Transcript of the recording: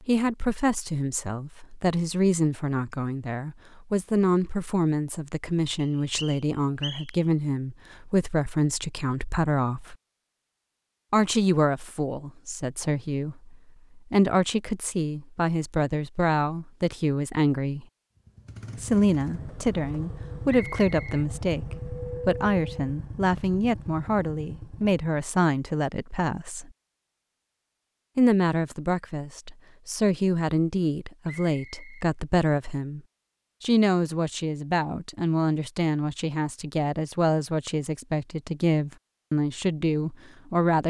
He had professed to himself that his reason for not going there was the non-performance of the commission which Lady Ongar had given him with reference to Count Pateroff. "Archie, you are a fool," said Sir Hugh, and Archie could see by his brother's brow that Hugh was angry. Selina, tittering, would have cleared up the mistake, but Ireton, laughing yet more heartily, made her a sign to let it pass. In the matter of the breakfast, Sir Hugh had indeed, of late, got the better of him. "She knows what she is about, and will understand what she has to get as well as what she is expected to give, and I should do, or rather